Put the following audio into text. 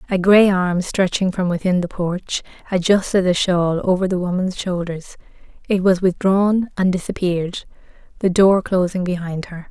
A grey arm stretching from within the porch adjusted a shawl over the woman's shoulders. It was withdrawn and disappeared, the door closing behind her.